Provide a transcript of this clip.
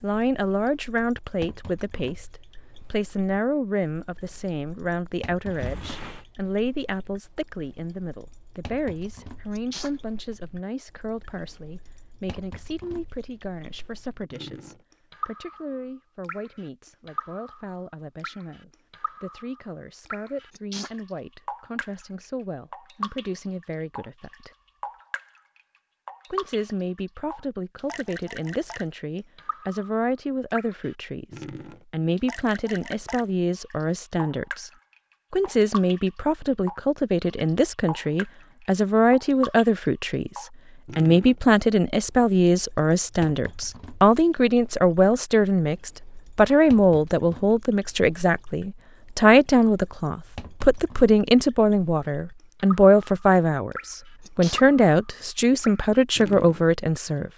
Line a large round plate with the paste, place a narrow rim of the same round the outer edge, and lay the apples thickly in the middle. The berries, arranged on bunches of nice curled parsley, make an exceedingly pretty garnish for supper dishes, particularly for white meats like boiled fowl à la béchamel, the three colors scarlet, green, and white contrasting so well and producing a very good effect. Quinces may be profitably cultivated in this country as a variety with other fruit trees, and may be planted in espaliers or as standards. Quinces may be profitably cultivated in this country as a variety with other fruit trees, and may be planted in espaliers or as standards. All the ingredients are well stirred and mixed. Butter a mold that will hold the mixture exactly, tie it down with a cloth, put the pudding into boiling water, and boil for 5 hours. When turned out, strew some powdered sugar over it and serve.